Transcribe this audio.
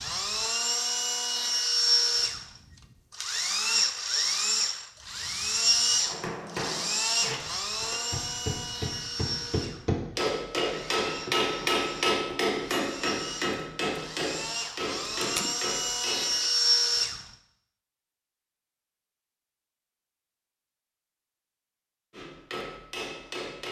(no speech)